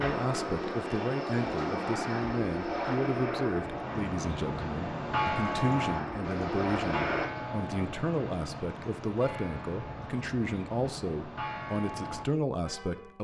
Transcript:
physical aspect of the right ankle of this young man, you would have observed, ladies and gentlemen, a contusion and an abrasion. On the internal aspect of the left ankle, a contusion also. On its external aspect,